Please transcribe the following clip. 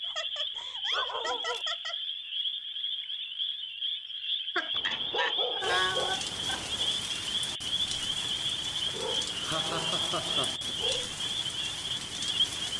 (no speech)